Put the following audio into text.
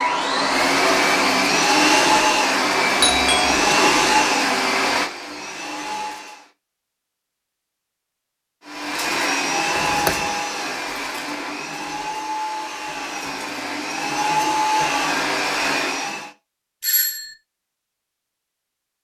(no speech)